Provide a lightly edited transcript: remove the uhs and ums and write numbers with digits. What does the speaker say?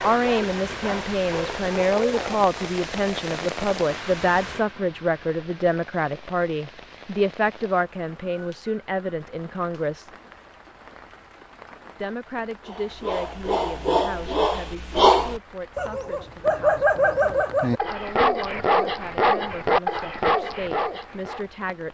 Our aim in this campaign was primarily to call to the attention of the public the bad suffrage record of the Democratic Party. The effect of our campaign was soon evident in Congress. Democratic Judiciary Committee of the House, which had refused to report suffrage to the House for a vote, had only one Democratic member from a suffrage state, Mr. Taggart,